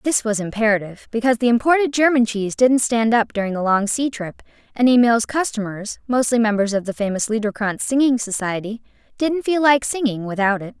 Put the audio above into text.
This was imperative because the imported German cheese didn't stand up during the long sea trip, and Emil's customers, mostly members of the famous Liederkranz Singing Society, didn't feel like singing without it.